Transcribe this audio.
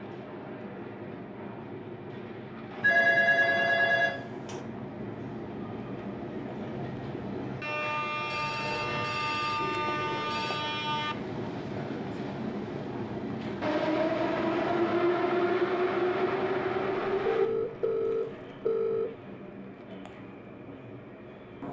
(no speech)